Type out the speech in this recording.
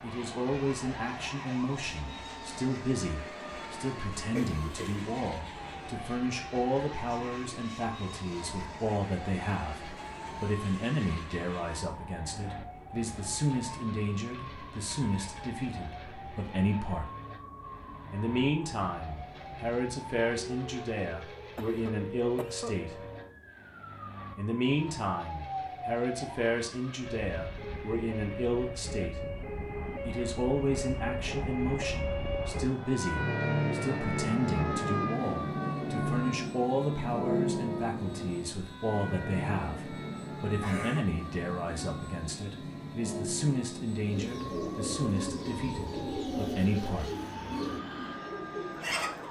It is always in action and motion, still busy, still pretending to do all, to furnish all the powers and faculties with all that they have. But if an enemy dare rise up against it, it is the soonest endangered, the soonest defeated, of any part. In the meantime, Herod's affairs in Judea were in an ill state. In the meantime, Herod's affairs in Judea were in an ill state. It is always in action and motion, still busy, still pretending to do all, to furnish all the powers and faculties with all that they have. But if an enemy dare rise up against it, it is the soonest endangered, the soonest defeated, of any part.